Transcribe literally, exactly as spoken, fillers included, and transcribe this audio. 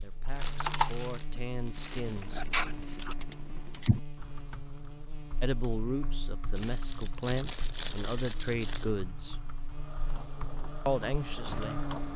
They're packed for tan skins. Edible roots of the mescal plant and other trade goods. Called anxiously,